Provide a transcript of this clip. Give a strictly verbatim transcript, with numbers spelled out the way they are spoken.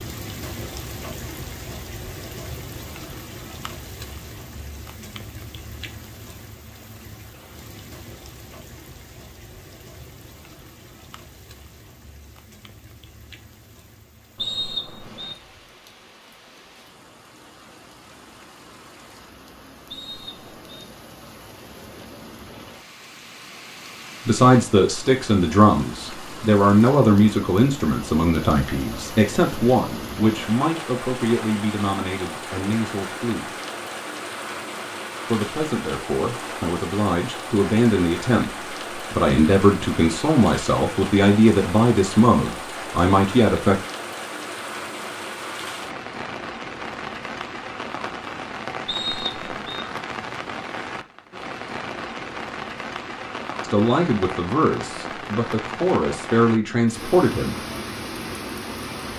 Besides the sticks and the drums, there are no other musical instruments among the Taipis, except one, which might appropriately be denominated a nasal flute. For the present, therefore, I was obliged to abandon the attempt, but I endeavored to console myself with the idea that by this mode I might yet effect delighted with the verse, but the chorus fairly transported him.